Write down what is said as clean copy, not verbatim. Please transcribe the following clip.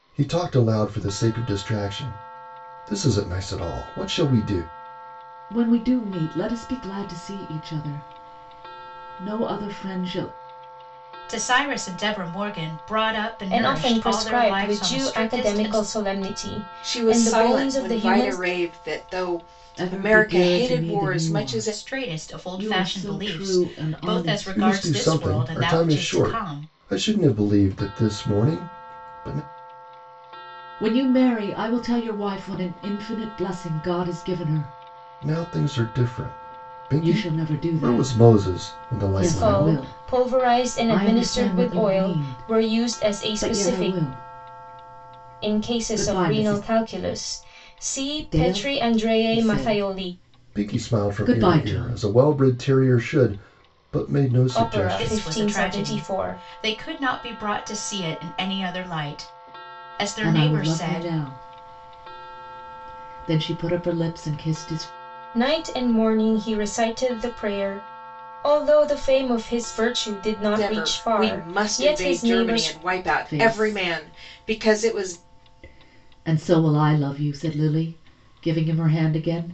He talked aloud for the sake of distraction. "This isn't nice at all. What shall we do?" "When we do meet, let us be glad to see each other. No other friend shall..." To Cyrus and Deborah Morgan, brought up and often prescribed with due academical solemnity. She was silent when Vida raved that though America hated war as much as the straightest of old-fashioned beliefs, both as regards this world and that which is to come. I shouldn't have believed that this morning, but... When you marry, I will tell your wife what an infinite blessing God has given her. Now things are different. Binky, you shall never do that. Where was Moses when the light went out? Pulverized and administered with oil, were used as a specific in cases of renal calculus. See Petri Andreae Matthioli. Binky smiled from ear to ear, as a well-bred terrier should, but made no suggestion. This was a tragedy. They could not be brought to see it in any other light. As their neighbor said. Then she put up her lips and kissed his. Night and morning he recited the prayer. Although the fame of his virtue did not reach far, we must invade Germany and wipe out every man, because it was... And so will I love you, said Lily, giving him her hand again.